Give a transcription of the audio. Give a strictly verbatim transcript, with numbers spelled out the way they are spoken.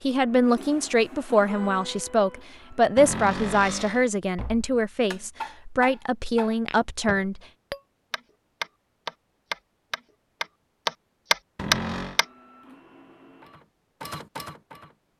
He had been looking straight before him while she spoke, but this brought his eyes to hers again and to her face, bright, appealing, upturned.